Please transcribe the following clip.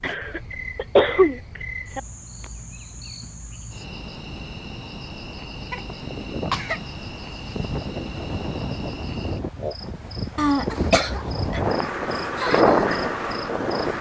(no speech)